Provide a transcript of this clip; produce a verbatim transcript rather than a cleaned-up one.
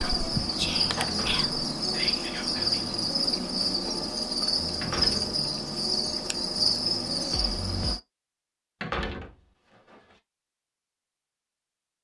(no speech)